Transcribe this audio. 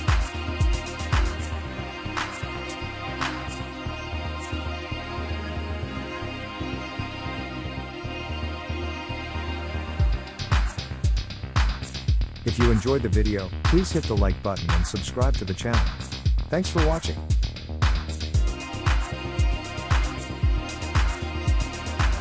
If you enjoyed the video, please hit the like button and subscribe to the channel. Thanks for watching.